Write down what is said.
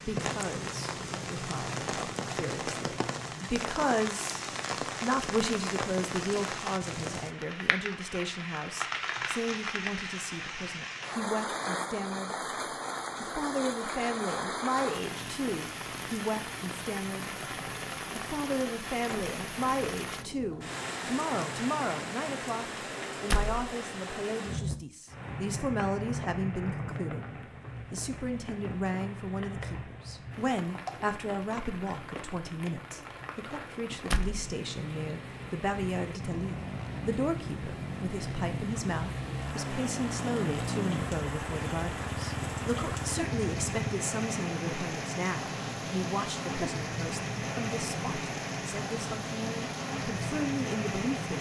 Because, not wishing to disclose the real cause of his anger, he entered the station house, saying that he wanted to see the prisoner. He wept and stammered, "The father of a family, my age too." He wept and stammered, "The father of a family, my age too. Tomorrow, 9 o'clock, in my office in the Palais de Justice." These formalities having been concluded, the superintendent rang for one of the keepers. When, after a rapid walk of 20 minutes, Lecoq reached the police station near the Barrière d'Italie, the doorkeeper, with his pipe in his mouth, was pacing slowly to and fro before the guardhouse. Lecoq certainly expected some sign of repentance now. He watched the prisoner closely. From this spot, said this functionary, confirmed me in the belief that